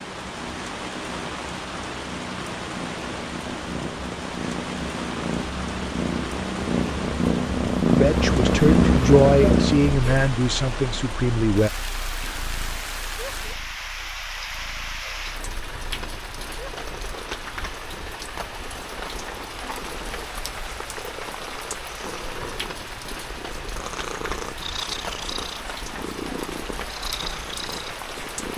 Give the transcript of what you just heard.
Bench was turned from joy at seeing a man do something supremely well.